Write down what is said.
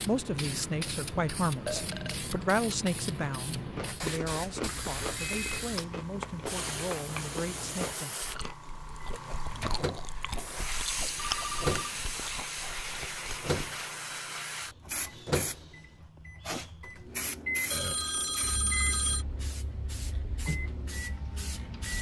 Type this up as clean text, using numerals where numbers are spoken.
Most of these snakes are quite harmless, but rattlesnakes abound, and they are also caught, for they play the most important role in the great snake hunt.